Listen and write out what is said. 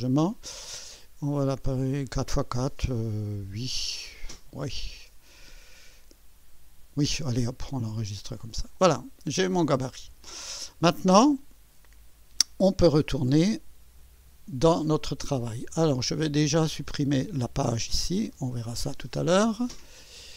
On va l'appareil 4x4, oui, allez hop, on l'enregistre comme ça. Voilà, j'ai mon gabarit. Maintenant, on peut retourner dans notre travail. Alors, je vais déjà supprimer la page ici, on verra ça tout à l'heure.